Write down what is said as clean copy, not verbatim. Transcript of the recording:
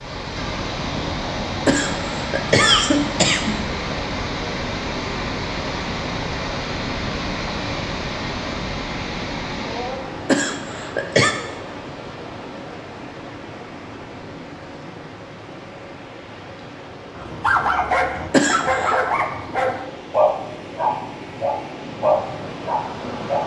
(no speech)